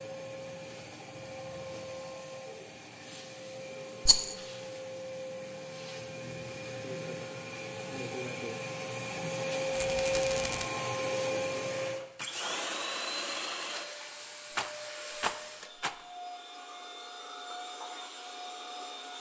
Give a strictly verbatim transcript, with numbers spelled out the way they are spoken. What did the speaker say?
(no speech)